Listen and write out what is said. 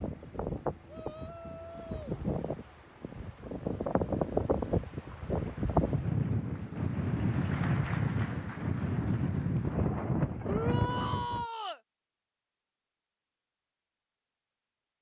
Roar!